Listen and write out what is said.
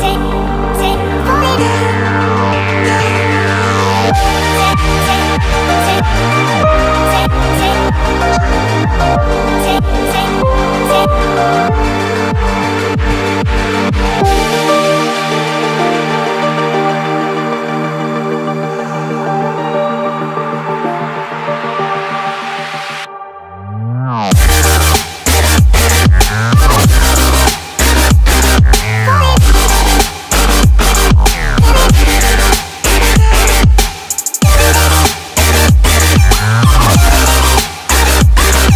(no speech)